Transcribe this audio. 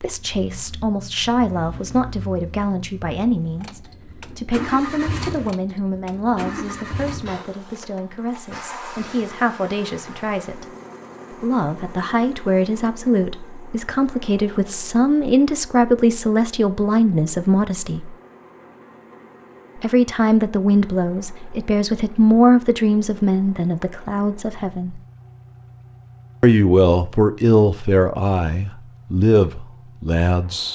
This chaste, almost shy love was not devoid of gallantry by any means. To pay compliments to the woman whom a man loves is the first method of bestowing caresses, and he is half audacious who tries it. Love, at the height where it is absolute, is complicated with some indescribably celestial blindness of modesty. Every time that the wind blows, it bears with it more of the dreams of men than of the clouds of heaven. Fare you well, for ill fare I. Live, lads.